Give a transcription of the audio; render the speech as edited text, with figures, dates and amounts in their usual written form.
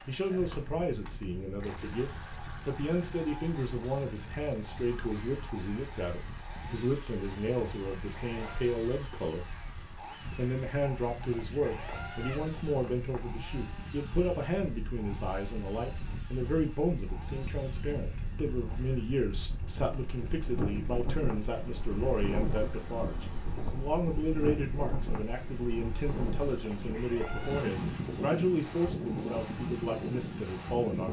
He showed no surprise at seeing another figure, but the unsteady fingers of one of his hands strayed to his lips as he looked at it. His lips and his nails were of the same pale lead color. And then the hand dropped to his work, and he once more bent over the shoe. He had put up a hand between his eyes and the light, and the very bones of it seemed transparent. Caleb of many years sat looking fixedly by turns at Mr. Lorry and at Defarge. Some long obliterated marks of an actively intent intelligence in the middle of the forehead gradually forced themselves through the black mist that had fallen on